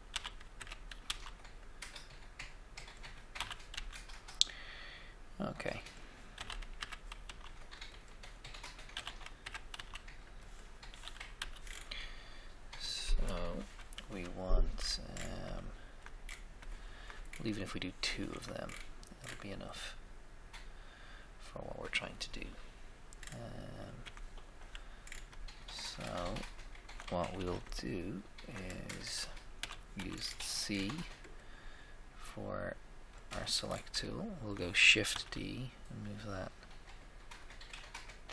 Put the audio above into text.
Okay. So we want, even if we do 2 of them, that'll be enough for what we're trying to do. So what we'll do is use C for our select tool. We'll go Shift D and move that